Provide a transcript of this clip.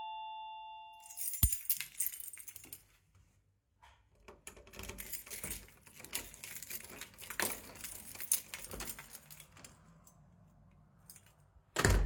(no speech)